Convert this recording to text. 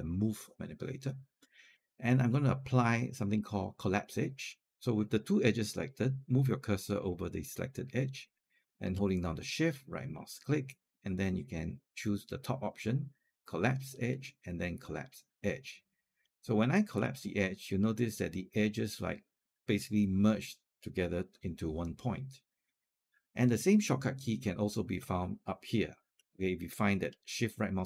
move manipulator. And I'm going to apply something called collapse edge. So with the two edges selected, move your cursor over the selected edge and holding down the shift, right mouse click, and then you can choose the top option, collapse edge, and then collapse edge. So when I collapse the edge, you notice that the edges basically merge together into one point. And the same shortcut key can also be found up here. Okay, if you find that shift right mouse